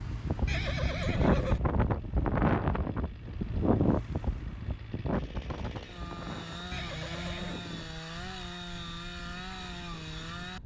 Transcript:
(no speech)